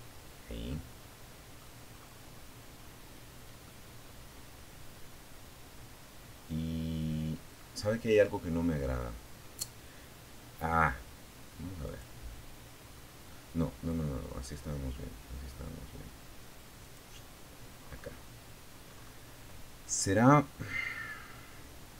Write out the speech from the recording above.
Sim. Y ¿sabe que hay algo que no me agrada? Vamos a ver. No, así estábamos bien. Acá. ¿Será